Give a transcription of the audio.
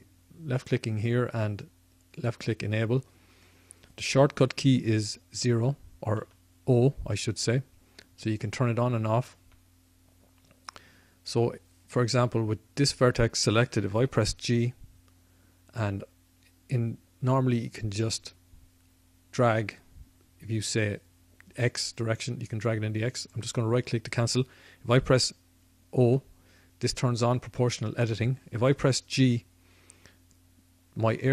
left clicking here and left click enable. The shortcut key is 0 or O, I should say, so you can turn it on and off. So for example, with this vertex selected, if I press G, and normally you can just drag, if you say X direction, you can drag it in the X. I'm just going to right click to cancel. If I press O, this turns on proportional editing. If I press G, my